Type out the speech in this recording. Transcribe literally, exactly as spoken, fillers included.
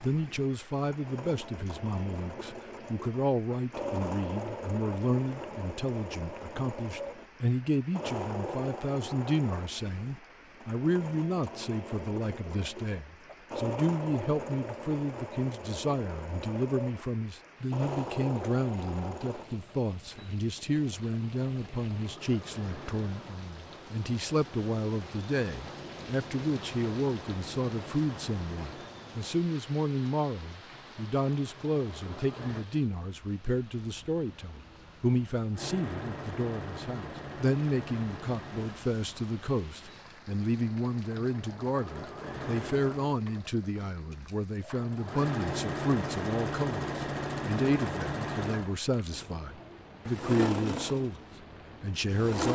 Then he chose five of the best of his Mamelukes, who could all write and read, and were learned, intelligent, accomplished, and he gave each of them five thousand dinars, saying, I reared you not save for the like of this day. So do ye help me to further the king's desire, and deliver me from his... Then he became drowned in the depth of thoughts, and his tears ran down upon his cheeks like torrent rain. And he slept a while of the day, after which he awoke and sought of food somewhat. As soon as morning morrowed, he donned his clothes, and taking the dinars, repaired to the storyteller, whom he found seated at the door of his house. Then making the cock-boat fast to the coast, and leaving one therein to guard it, they fared on into the island, where they found abundance of fruits of all colors, and ate of them till they were satisfied. The Creator of souls, and Scheherazade